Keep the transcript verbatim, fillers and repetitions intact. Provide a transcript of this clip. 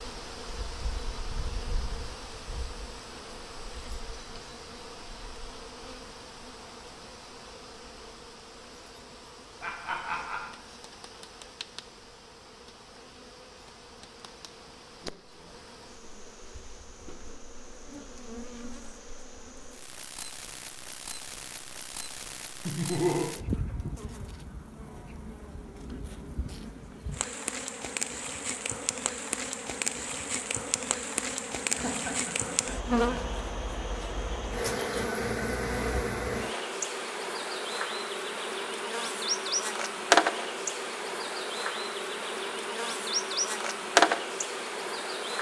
(no speech)